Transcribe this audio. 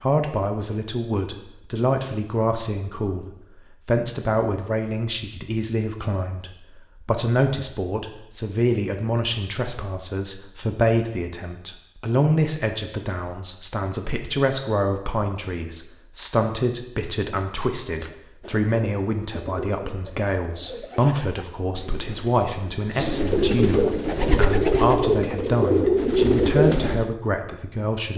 Hard by was a little wood, delightfully grassy and cool, fenced about with railings she could easily have climbed, but a notice board, severely admonishing trespassers, forbade the attempt. Along this edge of the downs stands a picturesque row of pine trees, stunted, bittered and twisted through many a winter by the upland gales. Mumford, of course, put his wife into an excellent humour, and, after they had dined, she returned to her regret that the girl should